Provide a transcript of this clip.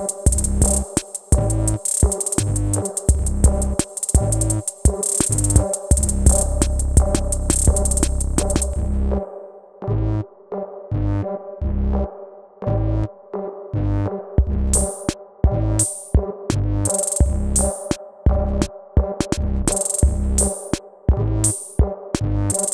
(no speech)